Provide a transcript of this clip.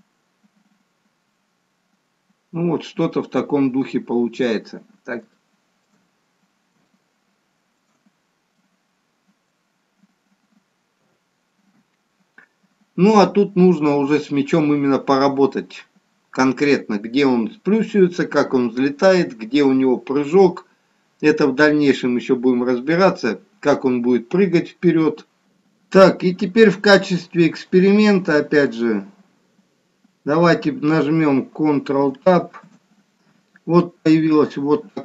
Ну вот что-то в таком духе получается. Так. Ну а тут нужно уже с мячом именно поработать конкретно, где он сплющивается, как он взлетает, где у него прыжок. Это в дальнейшем еще будем разбираться, как он будет прыгать вперед. Так, и теперь в качестве эксперимента, опять же, давайте нажмем Ctrl-Tab. Вот появилась вот